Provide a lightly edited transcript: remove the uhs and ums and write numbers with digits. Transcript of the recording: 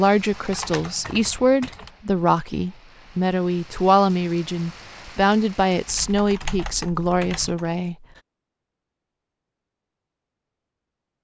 larger crystals. Eastward, the rocky, meadowy Tuolumne region, bounded by its snowy peaks in glorious array.